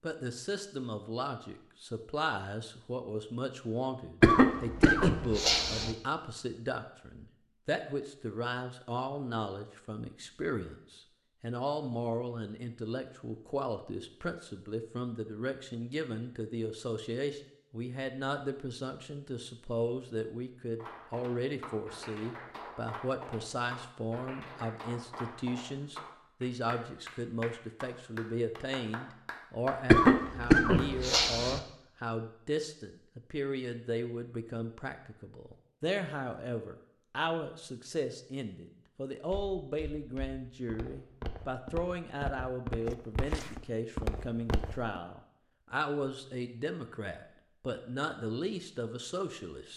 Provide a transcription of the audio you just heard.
But the system of logic supplies what was much wanted, a textbook of the opposite doctrine, that which derives all knowledge from experience, and all moral and intellectual qualities principally from the direction given to the association. We had not the presumption to suppose that we could already foresee by what precise form of institutions these objects could most effectually be attained, or at how near or how distant a period they would become practicable. There, however, our success ended, for the Old Bailey grand jury, by throwing out our bill, prevented the case from coming to trial. I was a Democrat, but not the least of a socialist.